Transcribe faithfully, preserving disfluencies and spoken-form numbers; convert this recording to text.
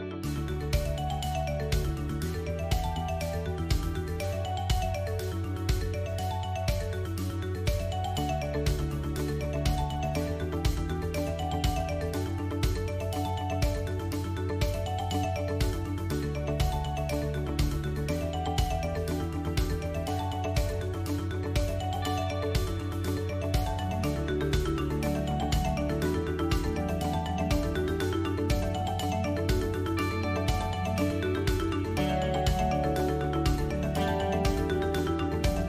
(no speech)